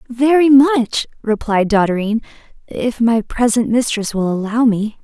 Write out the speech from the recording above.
"Very much," replied Dotterine, "if my present mistress will allow me."